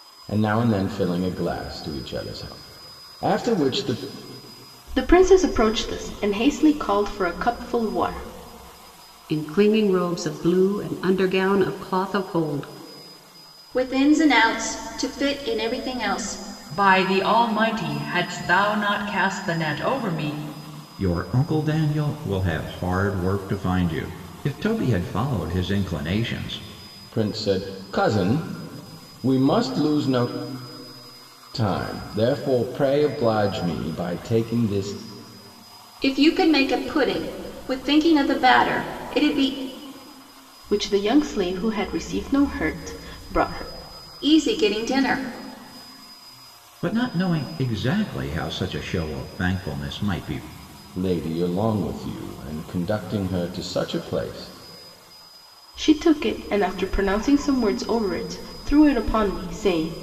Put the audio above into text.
and now and then filling a glass to each other's health. After which the princess approached us and hastily called for a cupful of water. In clinging robes of blue and undergown of cloth of gold, with ins and outs to fit in everything else. By the Almighty, hadst thou not cast the net over me, your Uncle Daniel will have hard work to find you. If Toby had followed his inclinations. Prince said, Cousin, we must lose no time. Therefore pray oblige me by taking this. If you could make a pudding, with thinking of the batter, it'd be... Which the young slave, who had received no hurt, brought her. Easy getting dinner. But not knowing exactly how such a show of thankfulness might be, lady along with you, and conducting her to such a place. She took it, and after pronouncing some words over it, threw it upon me, saying,